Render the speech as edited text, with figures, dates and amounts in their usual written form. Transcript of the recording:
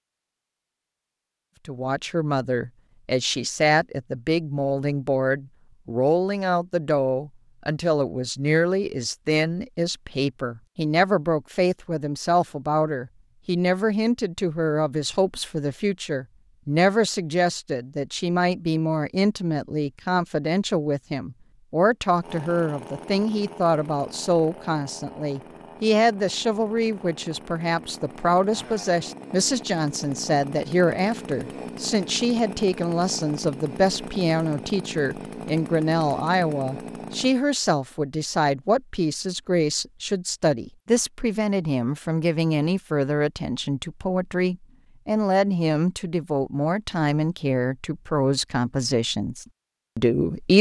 to watch her mother as she sat at the big molding board, rolling out the dough until it was nearly as thin as paper. He never broke faith with himself about her. He never hinted to her of his hopes for the future, never suggested that she might be more intimately confidential with him, or talk to her of the thing he thought about so constantly. He had the chivalry which is perhaps the proudest possession. Mrs. Johnson said that hereafter, since she had taken lessons of the best piano teacher in Grinnell, Iowa, she herself would decide what pieces Grace should study. This prevented him from giving any further attention to poetry and led him to devote more time and care to prose compositions.